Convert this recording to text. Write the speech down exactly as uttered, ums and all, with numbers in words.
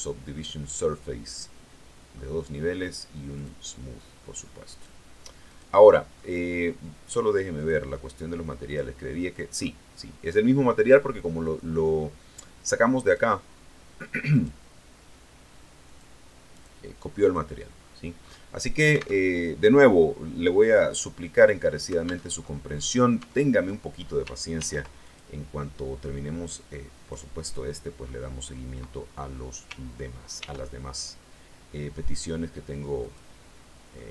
Subdivision Surface de dos niveles y un Smooth, por supuesto. Ahora, eh, solo déjeme ver la cuestión de los materiales. Creería que sí, sí, es el mismo material porque como lo, lo sacamos de acá, eh, copió el material, ¿sí? Así que, eh, de nuevo, le voy a suplicar encarecidamente su comprensión. Téngame un poquito de paciencia. En cuanto terminemos, eh, por supuesto, este, pues le damos seguimiento a los demás, a las demás eh, peticiones que tengo